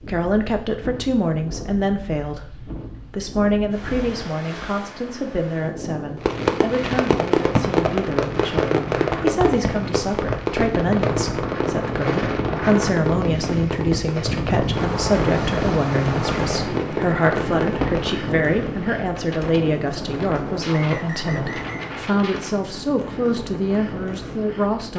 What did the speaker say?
Caroline kept it for 2 mornings, and then failed. This morning and the previous morning Constance had been there at 7, and returned when he had seen either of the children. "He says he's come to supper tripe and onions," said the girl, unceremoniously introducing Mr. Ketch as a subject to her wondering mistress. Her heart fluttered, her cheek varied, and her answer to Lady Augusta Yorke was low and timid. "Found itself so close to the Emperor's that Rostóv